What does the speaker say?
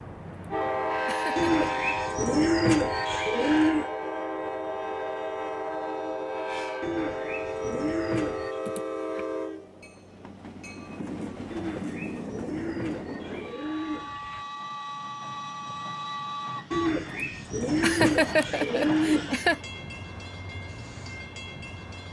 (no speech)